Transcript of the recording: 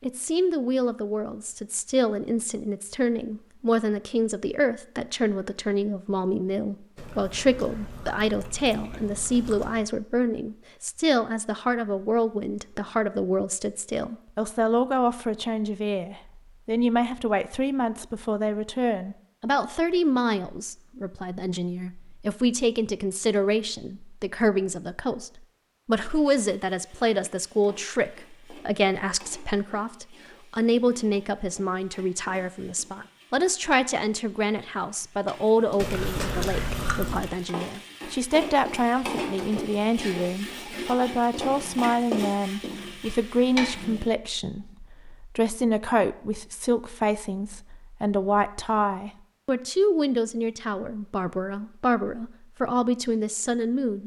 It seemed the wheel of the world stood still an instant in its turning, more than the kings of the earth that churned with the turning of Malmy mill. While trickled the idle tale, and the sea-blue eyes were burning, still as the heart of a whirlwind, the heart of the world stood still. Else they'll all go off for a change of air. Then you may have to wait 3 months before they return. About 30 miles, replied the engineer, if we take into consideration the curvings of the coast. But who is it that has played us this cruel trick? Again asked Pencroft, unable to make up his mind to retire from the spot. Let us try to enter Granite House by the old opening of the lake, replied the engineer. She stepped out triumphantly into the anteroom, followed by a tall smiling man with a greenish complexion, dressed in a coat with silk facings and a white tie. There were 2 windows in your tower, Barbara, for all between the sun and moon,